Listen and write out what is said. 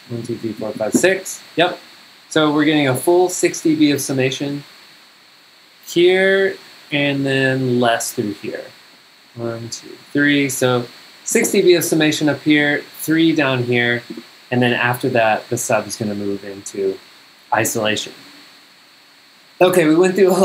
1, 2, 3, 4, 5, 6. Yep. So we're getting a full 6 dB of summation here, and then less through here. 1, 2, 3. So 6 dB of summation up here, 3 down here, and then after that, the sub is going to move into isolation. Okay, we went through a